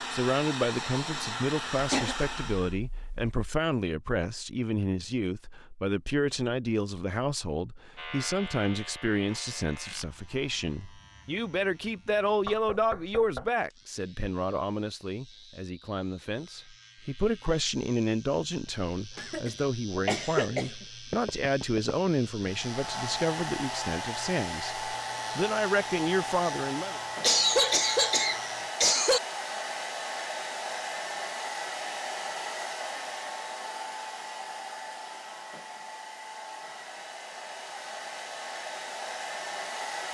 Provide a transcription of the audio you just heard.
Surrounded by the comforts of middle-class respectability and profoundly oppressed, even in his youth, by the Puritan ideals of the household, he sometimes experienced a sense of suffocation. "You better keep that old yellow dog of yours back," said Penrod ominously as he climbed the fence. He put a question in an indulgent tone, as though he were inquiring, not to add to his own information, but to discover the extent of Sam's. "Then I reckon your father and mother..."